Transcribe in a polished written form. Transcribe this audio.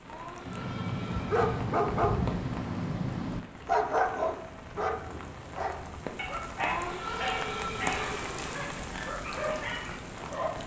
(no speech)